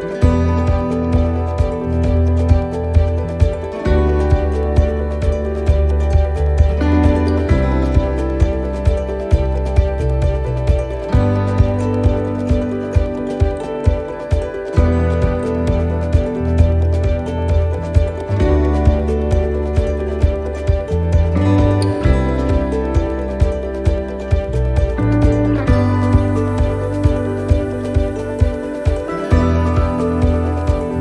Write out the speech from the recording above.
(no speech)